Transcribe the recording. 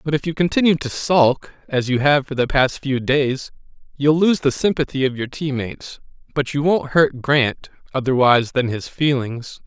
But if you continue to sulk, as you have for the past few days, you'll lose the sympathy of your teammates. But you won't hurt Grant, otherwise than his feelings.